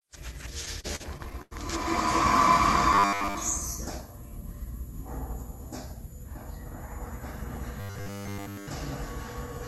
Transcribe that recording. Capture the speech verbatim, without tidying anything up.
(no speech)